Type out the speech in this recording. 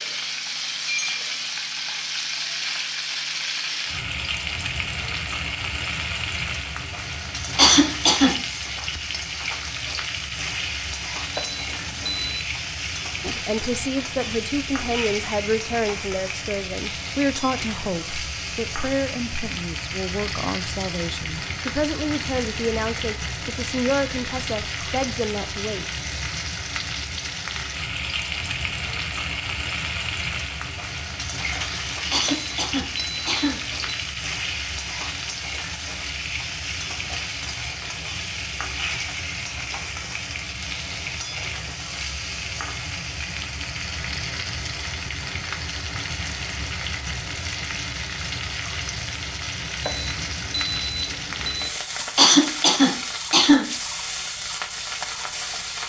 and perceived that her two companions had returned from their excursion. We are taught to hope that prayer and penance will work our salvation. He presently returned with the announcement that the Señora Contessa begged them not to wait.